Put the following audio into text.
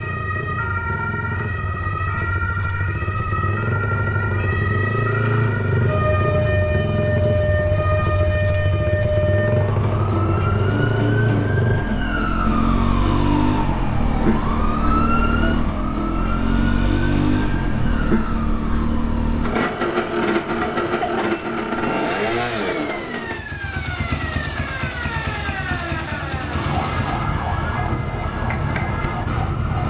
(no speech)